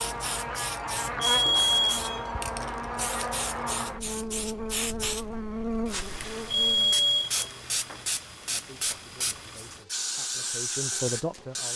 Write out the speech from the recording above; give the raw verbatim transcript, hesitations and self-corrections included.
For the doctor.